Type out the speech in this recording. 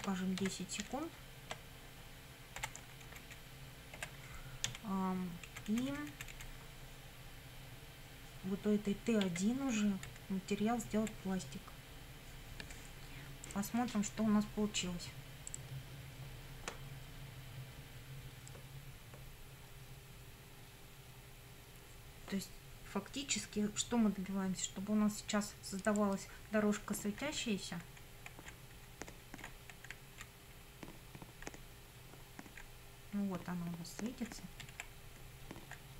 скажем, 10 секунд. И вот у этой Т1 уже материал сделать пластик. Посмотрим, что у нас получилось. То есть фактически, что мы добиваемся? Чтобы у нас сейчас создавалась дорожка светящаяся. Ну вот она у нас светится.